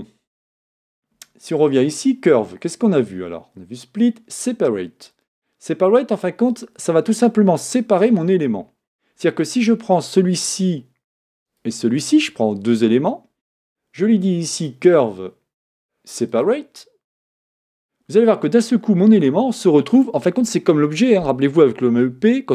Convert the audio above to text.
Si on revient ici, curve, qu'est-ce qu'on a vu alors? On a vu split, separate. Separate, en fin de compte, ça va tout simplement séparer mon élément. C'est-à-dire que si je prends celui-ci et celui-ci, je prends deux éléments, je lui dis ici curve, separate, vous allez voir que d'un seul coup, mon élément se retrouve, en fin de compte, c'est comme l'objet, hein, rappelez-vous avec le MEP,